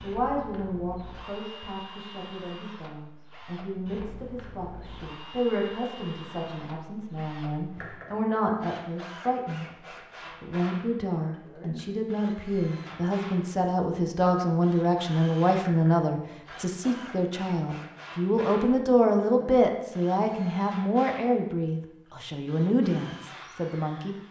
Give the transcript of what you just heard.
The wise woman walked close past the shepherd and his dogs, and through the midst of his flock of sheep. They were accustomed to such an absence now and then, and were not at first frightened. But when it grew dark, and she did not appear, the husband set out with his dogs in one direction and the wife in another, to seek their child. "If you will open the door a little bit, so that I can have more air to breathe, I'll show you a new dance," said the monkey.